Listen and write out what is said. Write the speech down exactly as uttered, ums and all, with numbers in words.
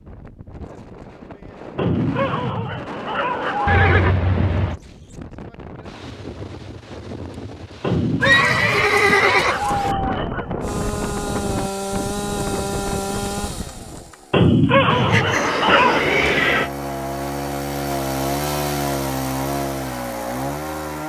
(no speech)